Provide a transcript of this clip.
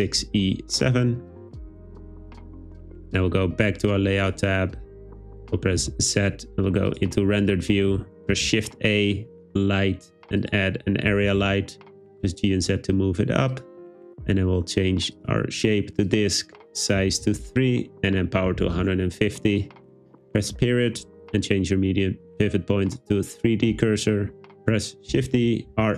6, E7. Now we'll go back to our layout tab. We'll press Z and we'll go into rendered view. Press Shift A, light, and add an area light. Press G and Z to move it up. And then we'll change our shape to disk, size to 3, and then power to 150. Press period and change your median pivot point to 3D cursor. Press Shift E, R